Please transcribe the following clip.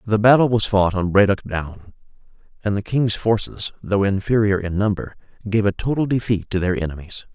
The battle was fought on Braddock Down, and the king's forces, though inferior in number, gave a total defeat to their enemies.